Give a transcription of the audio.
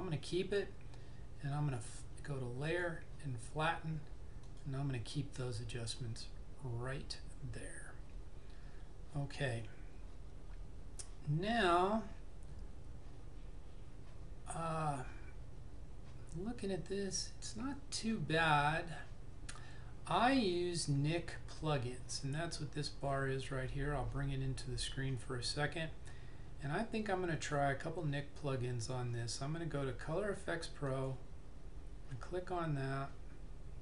I'm going to keep it, and I'm going to go to Layer and Flatten, and I'm going to keep those adjustments right there. Okay. Now, looking at this, it's not too bad. I use Nik plugins, and that's what this bar is right here. I'll bring it into the screen for a second. And I think I'm going to try a couple Nik plugins on this. I'm going to go to Color Efex Pro and click on that.